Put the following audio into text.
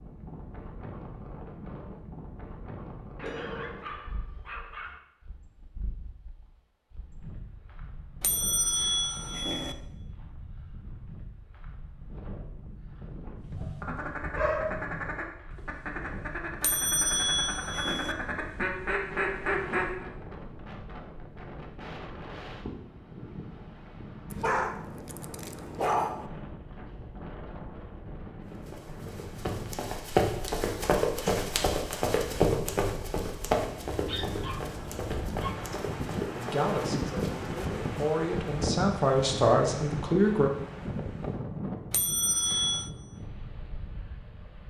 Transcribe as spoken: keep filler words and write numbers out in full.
Galaxies, Orion and Sapphire stars in the clear group.